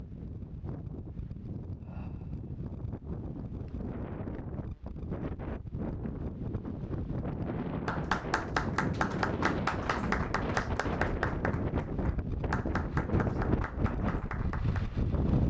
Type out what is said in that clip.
(no speech)